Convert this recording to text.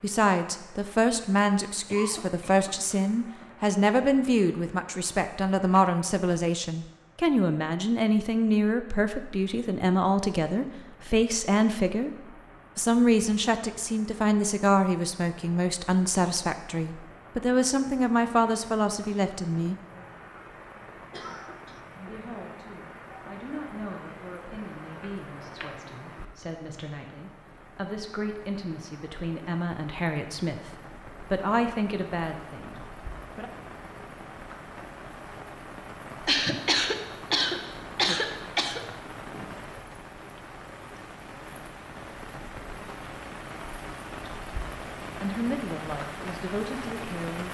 Besides, the first man's excuse for the first sin has never been viewed with much respect under the modern civilization. Can you imagine anything nearer perfect beauty than Emma altogether, face and figure? For some reason, Shattuck seemed to find the cigar he was smoking most unsatisfactory, but there was something of my father's philosophy left in me. Behold, too, I do not know what your opinion may be, Mrs. Weston, said Mr. Knightley, of this great intimacy between Emma and Harriet Smith, but I think it a bad thing. And her middle of life was devoted to the caring